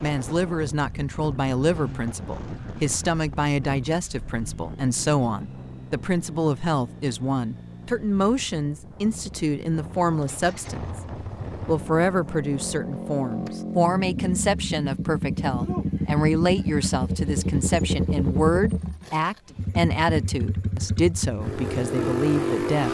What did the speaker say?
Man's liver is not controlled by a liver principle, his stomach by a digestive principle, and so on. The principle of health is one. Certain motions instituted in the formless substance will forever produce certain forms. Form a conception of perfect health and relate yourself to this conception in word, act, and attitude. Did so because they believed that death